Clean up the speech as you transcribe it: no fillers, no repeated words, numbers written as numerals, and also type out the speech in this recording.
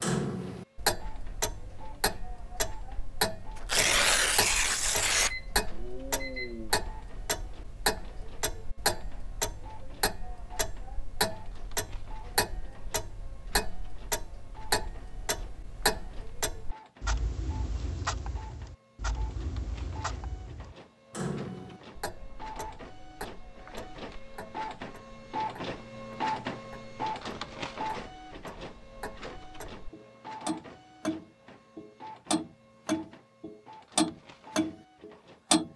(no speech)